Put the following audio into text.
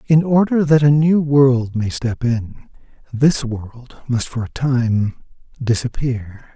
In order that a new world may step in, this world must for a time disappear.